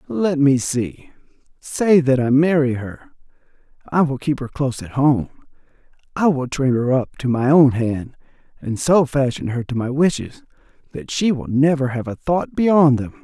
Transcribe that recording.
Let me see. Say that I marry her. I will keep her close at home. I will train her up to my own hand, and so fashion her to my wishes that she will never have a thought beyond them.